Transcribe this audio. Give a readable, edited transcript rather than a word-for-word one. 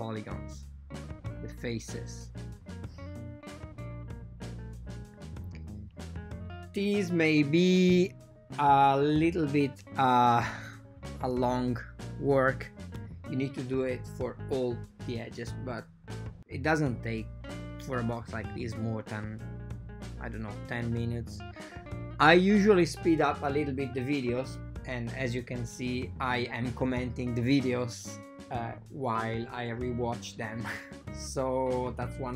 polygons, the faces. These may be a little bit a long work. You need to do it for all the edges, but it doesn't take, for a box like this, more than, I don't know, 10 minutes. I usually speed up a little bit the videos, and as you can see, I am commenting the videos while I rewatch them. So that's one